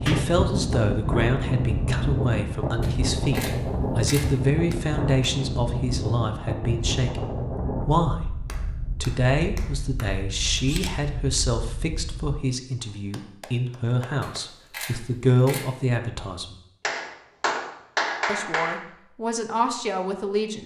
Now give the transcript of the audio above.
He felt as though the ground had been cut away from under his feet, as if the very foundations of his life had been shaken. Why? Today was the day she had herself fixed for his interview in her house with the girl of the advertisement. War was an Austria with a legion.